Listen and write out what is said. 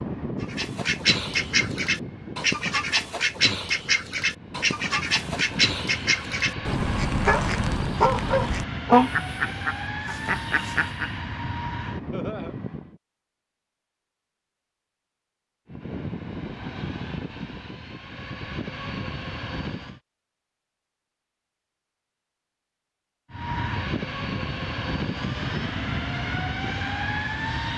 (no speech)